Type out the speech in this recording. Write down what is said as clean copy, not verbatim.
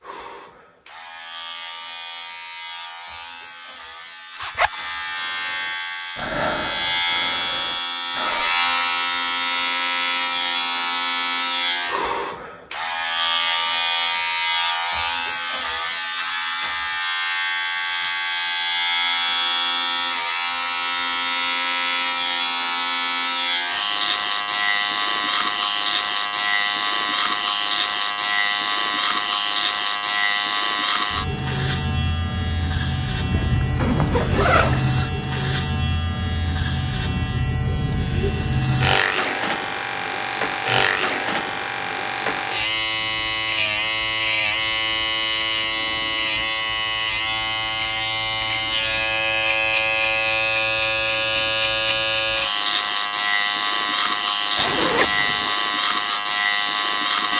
(no speech)